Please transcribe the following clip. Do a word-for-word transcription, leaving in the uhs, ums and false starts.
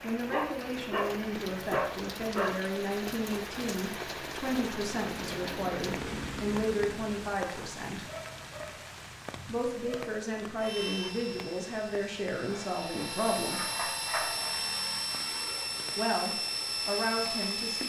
When the regulation went into effect in February nineteen eighteen, twenty percent was required, and later twenty-five percent. Both bakers and private individuals have their share in solving the problem. Well, aroused him to see